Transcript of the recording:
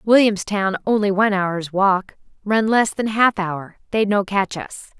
Williamstown, only 1 hour's walk. Run less than half hour, they'd no catch us.